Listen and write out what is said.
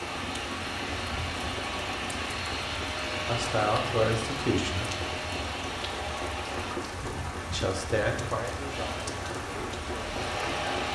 Hostile to our institution. Shall stand quietly by.